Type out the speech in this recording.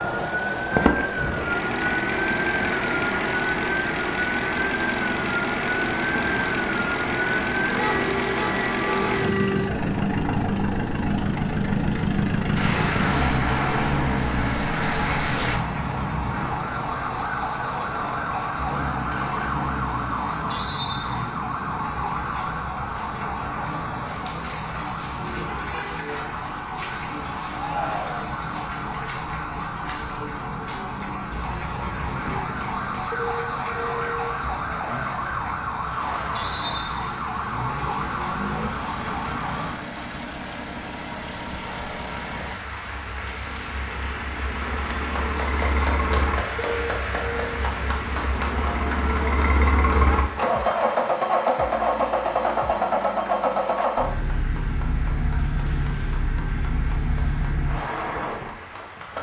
(no speech)